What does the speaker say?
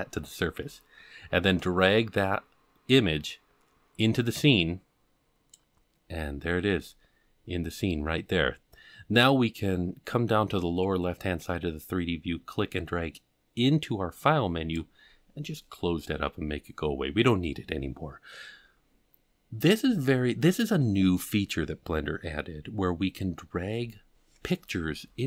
to the surface, and then drag that image into the scene. And there it is in the scene right there. Now we can come down to the lower left-hand side of the 3D view, click and drag into our file menu, and just close that up and make it go away. We don't need it anymore. This is a new feature that Blender added, where we can drag pictures